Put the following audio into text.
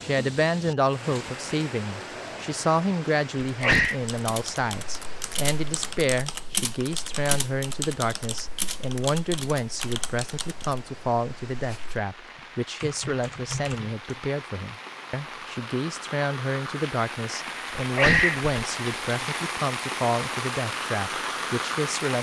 She had abandoned all hope of saving him. She saw him gradually hemmed in on all sides, and in despair she gazed around her into the darkness and wondered whence he would presently come to fall into the death trap which his relentless enemy had prepared for him. She gazed around her into the darkness and wondered whence he would presently come to fall into the death trap which his relentless